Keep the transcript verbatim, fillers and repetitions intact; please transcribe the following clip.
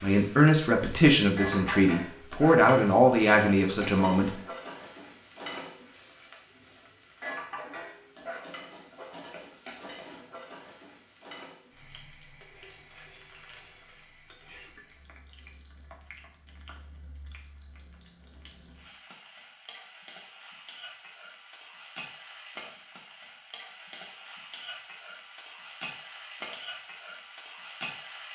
by an earnest repetition of this entreaty, poured out in all the agony of such a moment.